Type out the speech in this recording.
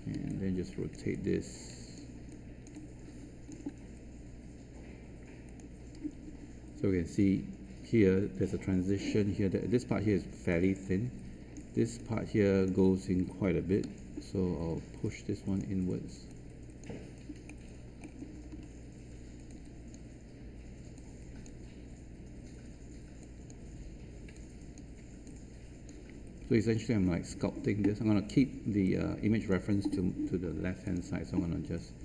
and then just rotate this. So you can see here there's a transition here. This part here is fairly thin. This part here goes in quite a bit, so I'll push this one inwards. So essentially I'm like sculpting this. I'm going to keep the image reference to the left hand side, so I'm going to just